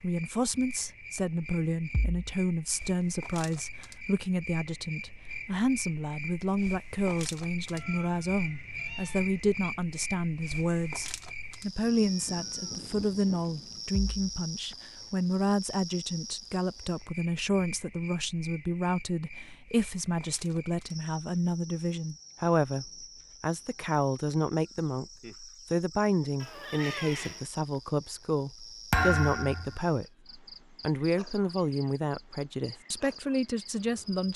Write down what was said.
"Reinforcements?" said Napoleon in a tone of stern surprise, looking at the adjutant, a handsome lad with long black curls arranged like Murat's own, as though he did not understand his words. Napoleon sat at the foot of the knoll, drinking punch, when Murat's adjutant galloped up with an assurance that the Russians would be routed if His Majesty would let him have another division. However, as the cowl does not make the monk, so the binding, in the case of the Savile Club School, does not make the poet, and we open the volume without prejudice. Respectfully to suggest lunch